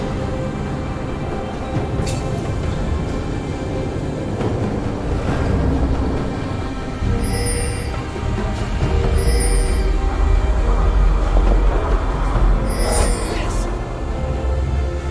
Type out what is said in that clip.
(no speech)